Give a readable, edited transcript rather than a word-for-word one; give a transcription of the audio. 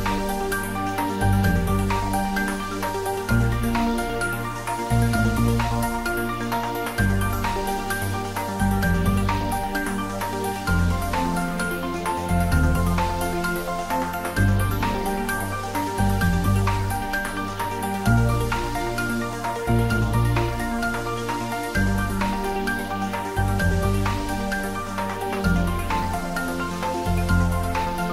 (no speech)